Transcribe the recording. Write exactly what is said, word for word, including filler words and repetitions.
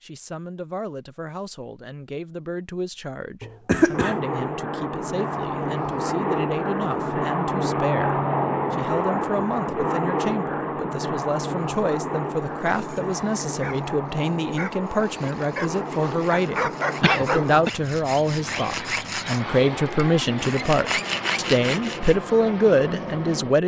She summoned a varlet of her household and gave the bird to his charge, commanding him to keep it safely, and to see that it ate enough and to spare. She held him for a month within her chamber, but this was less from choice than for the craft that was necessary to obtain the ink and parchment requisite for her writing. He opened out to her all his thoughts, and craved her permission to depart, staying, pitiful and good, and his wedded